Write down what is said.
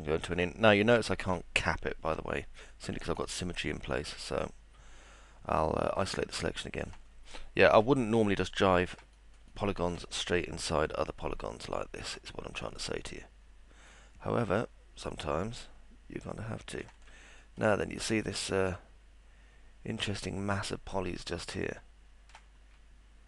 Go to now you notice I can't cap it, by the way, simply because I've got symmetry in place. So I'll isolate the selection again. Yeah, I wouldn't normally just jive polygons straight inside other polygons like this, is what I'm trying to say to you. However, sometimes you're going to have to. Now then, you see this interesting mass of polys just here.